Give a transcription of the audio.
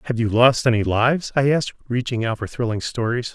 "Have you lost any lives?" I asked, reaching out for thrilling stories.